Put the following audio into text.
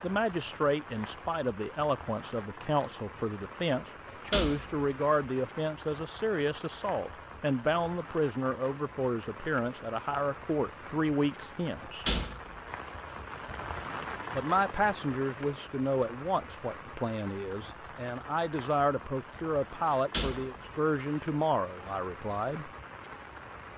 The magistrate, in spite of the eloquence of the counsel for the defense, chose to regard the offense as a serious assault and bound the prisoner over for his appearance at a higher court 3 weeks hence. But my passengers wish to know at once what the plan is, and I desire to procure a pilot for the excursion tomorrow, I replied.